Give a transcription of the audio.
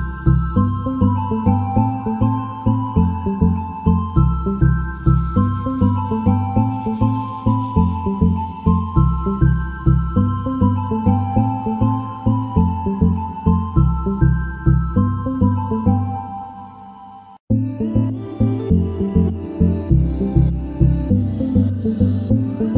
(no speech)